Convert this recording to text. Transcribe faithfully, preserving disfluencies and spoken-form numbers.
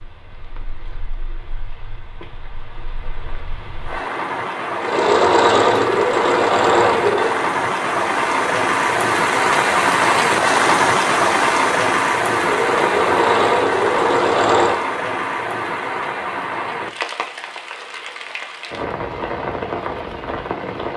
(no speech)